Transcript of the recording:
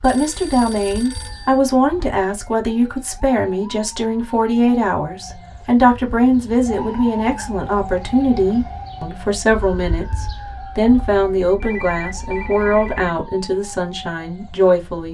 But Mr. Dalmain, I was wanting to ask whether you could spare me just during 48 hours, and Dr. Brand's visit would be an excellent opportunity. For several minutes, then found the open glass and whirled out into the sunshine joyfully.